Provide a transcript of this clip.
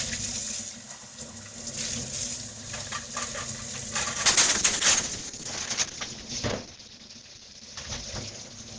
(no speech)